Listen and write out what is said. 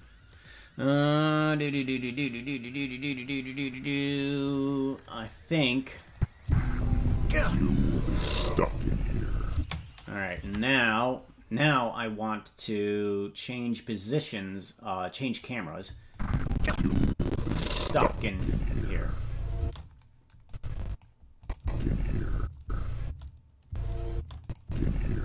I think. Stuck in here. All right, now I want to change positions, change cameras. Stuck in here.